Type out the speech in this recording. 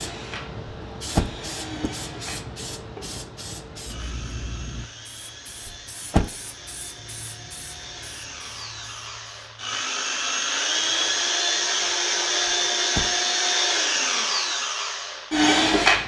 (no speech)